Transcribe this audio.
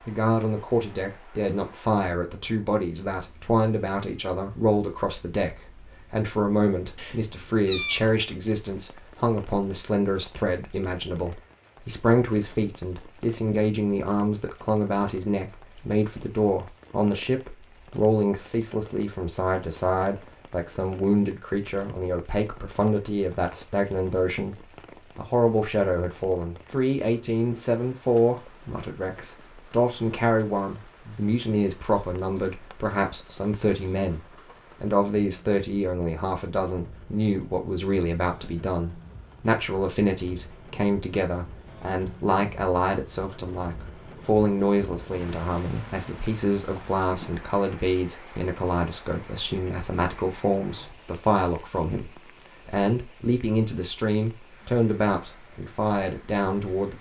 The guard on the quarter-deck dared not fire at the two bodies that, twined about each other, rolled across the deck, and for a moment Mr. Frere's cherished existence hung upon the slenderest thread imaginable. He sprang to his feet and, disengaging the arms that clung about his neck, made for the door. On the ship, rolling ceaselessly from side to side, like some wounded creature on the opaque profundity of that stagnant ocean, a horrible shadow had fallen. 3-18-7-4, muttered Rex. Dot and carry one. The mutineers proper numbered perhaps some 30 men, and of these 30 only half a dozen knew what was really about to be done. Natural affinities came together, and like allied itself to like, falling noiselessly into harmony, as the pieces of glass and coloured beads in a kaleidoscope assume mathematical forms. The firelock from him, and, leaping into the stream, turned about and fired down toward the